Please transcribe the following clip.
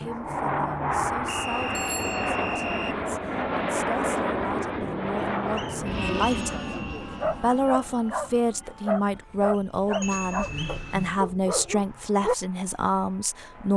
him following so seldom from his routines, and scarcely allowed it there more than once in his lifetime, Bellerophon feared that he might grow an old man, and have no strength left in his arms, nor